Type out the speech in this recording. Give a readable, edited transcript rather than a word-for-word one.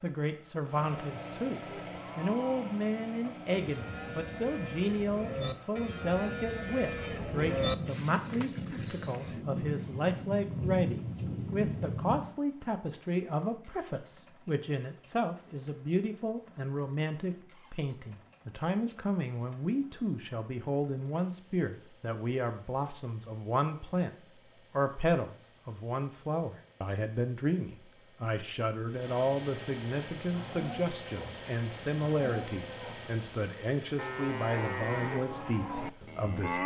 the great Cervantes, too. An old man in agony, but still genial and full of delicate wit, breaks the motley spectacle of his lifelike writing with the costly tapestry of a preface, which in itself is a beautiful and romantic painting. The time is coming when we too shall behold in one spirit that we are blossoms of one plant, or petals of one flower. I had been dreaming. I shuddered at all the significant suggestions and similarities, and stood anxiously by the boundless deep of this